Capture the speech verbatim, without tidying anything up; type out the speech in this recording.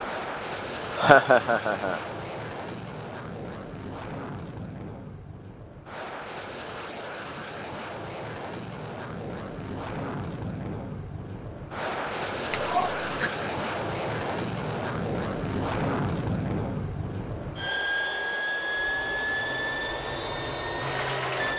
(no speech)